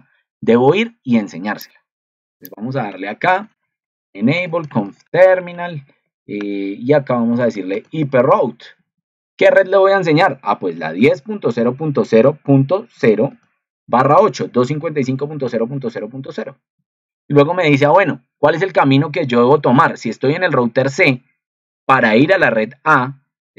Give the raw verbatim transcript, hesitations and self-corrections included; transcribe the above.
debo ir y enseñársela. Entonces vamos a darle acá, enable conf terminal, eh, y acá vamos a decirle I P route. ¿Qué red le voy a enseñar? Ah, pues la diez punto cero punto cero punto cero barra ocho, doscientos cincuenta y cinco punto cero punto cero punto cero. Luego me dice, ah, bueno, ¿cuál es el camino que yo debo tomar? Si estoy en el router C, para ir a la red A,